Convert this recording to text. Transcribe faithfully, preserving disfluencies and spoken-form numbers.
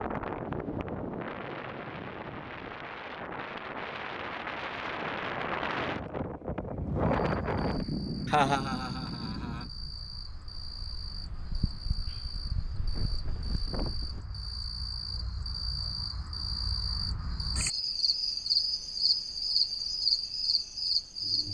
Hahaha.